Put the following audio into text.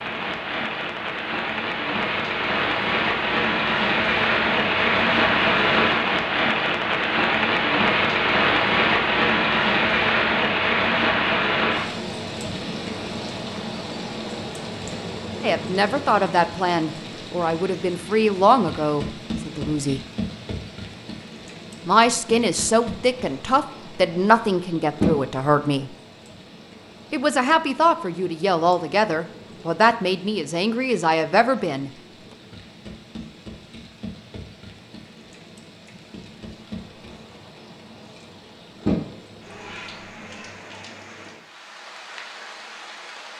I have never thought of that plan, or I would have been free long ago, said the Woozy. My skin is so thick and tough that nothing can get through it to hurt me. It was a happy thought for you to yell all together, for that made me as angry as I have ever been.